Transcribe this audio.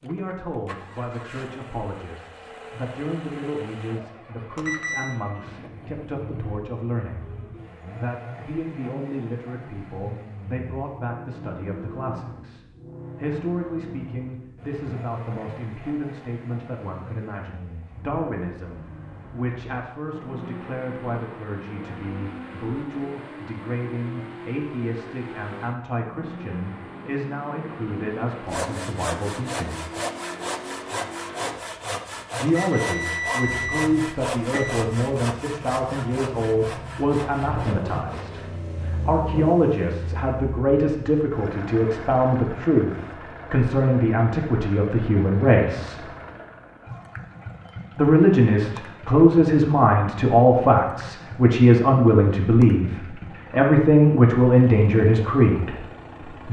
We are told by the church apologists that during the Middle Ages, the priests and monks kept up the torch of learning, that being the only literate people, they brought back the study of the classics. Historically speaking, this is about the most impudent statement that one could imagine. Darwinism, which at first was declared by the clergy to be brutal, degrading, atheistic, and anti-Christian, is now included as part of the Bible teaching. Geology, which proves that the Earth was more than 6,000 years old, was anathematized. Archaeologists had the greatest difficulty to expound the truth concerning the antiquity of the human race. The religionist closes his mind to all facts which he is unwilling to believe, everything which will endanger his creed.